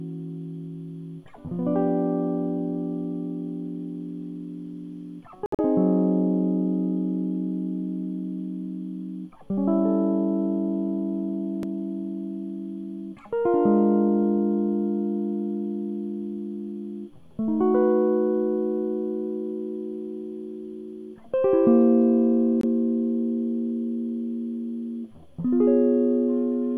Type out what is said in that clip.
(no speech)